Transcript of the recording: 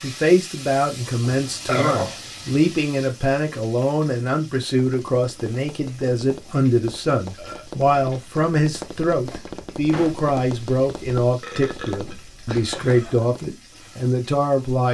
He faced about and commenced to run, leaping in a panic alone and unpursued across the naked desert under the sun, while from his throat feeble cries broke in articulate. He scraped off it, and the tar applied